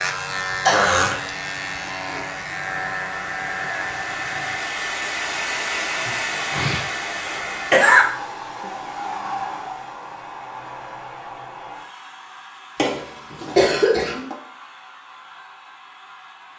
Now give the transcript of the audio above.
(no speech)